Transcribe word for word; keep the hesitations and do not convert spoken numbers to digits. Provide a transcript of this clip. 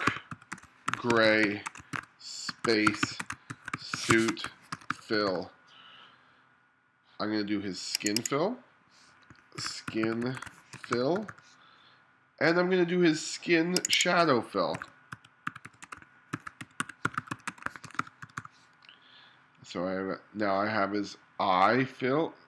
gray space suit fill. I'm going to do his skin fill. Skin fill. And I'm going to do his skin shadow fill. So I have, now I have his eye fill.